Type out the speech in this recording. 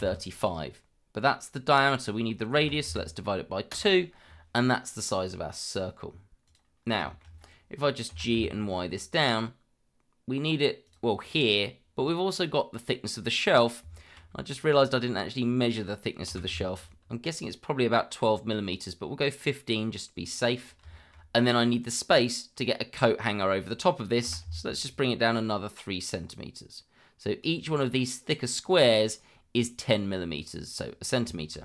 35. But that's the diameter. We need the radius, so let's divide it by 2, and that's the size of our circle. Now, if I just G and Y this down, we need it, well, here, but we've also got the thickness of the shelf. I just realised I didn't actually measure the thickness of the shelf. I'm guessing it's probably about 12 millimeters, but we'll go 15 just to be safe. And then I need the space to get a coat hanger over the top of this, so let's just bring it down another 3 centimeters. So each one of these thicker squares is 10 millimeters, so a centimeter.